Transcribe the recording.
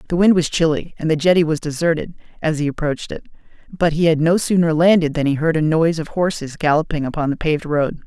The wind was chilly, and the jetty was deserted as he approached it. But he had no sooner landed than he heard a noise of horses galloping upon the paved road.